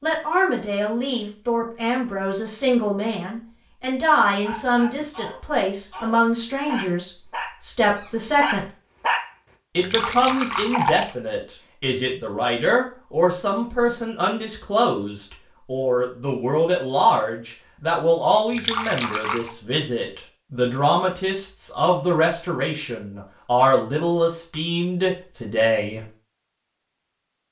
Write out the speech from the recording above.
Let Armadale leave Thorpe Ambrose a single man, and die in some distant place among strangers. Step the second. It becomes indefinite. Is it the writer, or some person undisclosed, or the world at large that will always remember this visit? The dramatists of the Restoration are little esteemed today.